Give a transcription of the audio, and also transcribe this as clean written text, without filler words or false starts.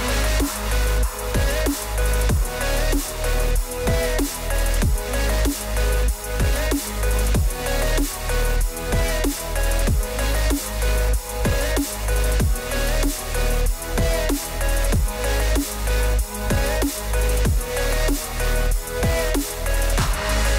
(no speech)